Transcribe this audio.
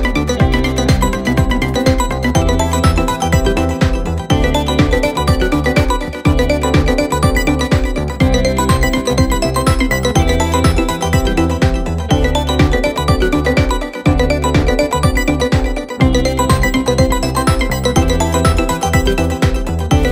(no speech)